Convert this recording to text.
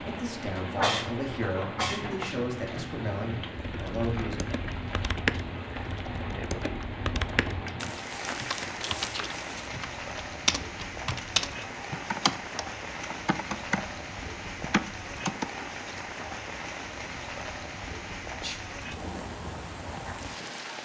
This downfall of the hero simply shows that Esquibelli, although he was